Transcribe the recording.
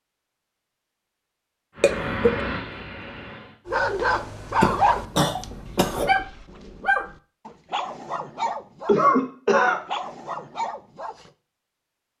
(no speech)